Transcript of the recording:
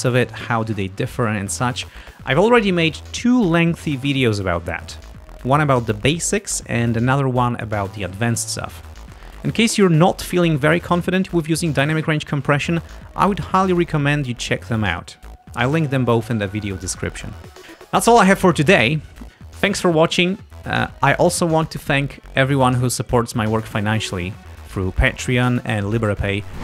of it, how do they differ and such. I've already made 2 lengthy videos about that. One about the basics and another one about the advanced stuff. In case you're not feeling very confident with using dynamic range compression, I would highly recommend you check them out. I'll link them both in the video description. That's all I have for today. Thanks for watching. I also want to thank everyone who supports my work financially through Patreon and Liberapay.